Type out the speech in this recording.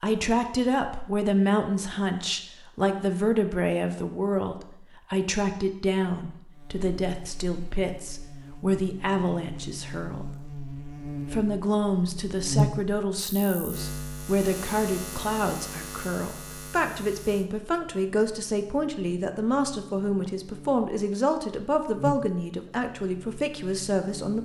I tracked it up where the mountains hunch like the vertebrae of the world. I tracked it down to the death-stilled pits where the avalanches hurl. From the gloams to the sacerdotal snows where the carded clouds are curled. Fact of its being perfunctory goes to say pointedly that the master for whom it is performed is exalted above the vulgar need of actually proficuous service on the